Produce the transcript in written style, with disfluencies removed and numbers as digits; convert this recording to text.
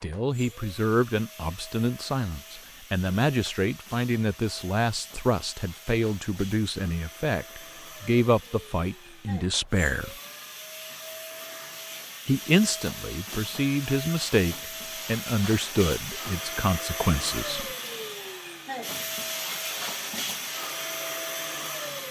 Still he preserved an obstinate silence, and the magistrate, finding that this last thrust had failed to produce any effect, gave up the fight in despair. He instantly perceived his mistake and understood its consequences.